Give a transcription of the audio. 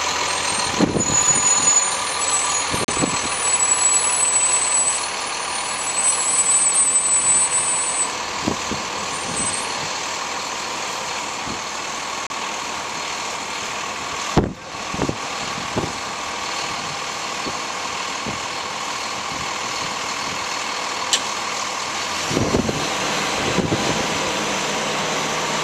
(no speech)